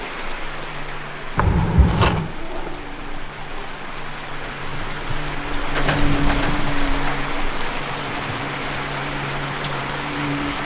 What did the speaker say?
(no speech)